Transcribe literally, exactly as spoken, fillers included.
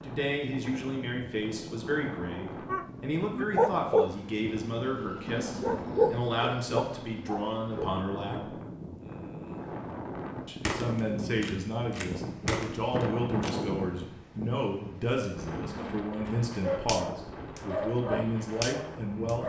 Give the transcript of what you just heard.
Today, his usually merry face was very grave, and he looked very thoughtful as he gave his mother her kiss and allowed himself to be drawn upon her lap. Which some men say does not exist, but which all wilderness goers know does exist, for one instant pause, with Will Banion's life and wealth